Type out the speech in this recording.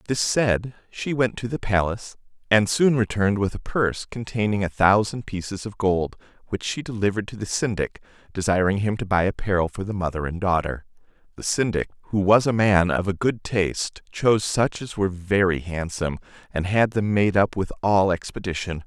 This said, she went to the palace, and soon returned with a purse containing 1,000 pieces of gold, which she delivered to the syndic, desiring him to buy apparel for the mother and daughter. The syndic, who was a man of a good taste, chose such as were very handsome, and had them made up with all expedition.